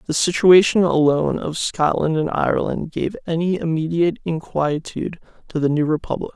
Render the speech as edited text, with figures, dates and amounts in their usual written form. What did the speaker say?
The situation alone of Scotland and Ireland gave any immediate inquietude to the new republic.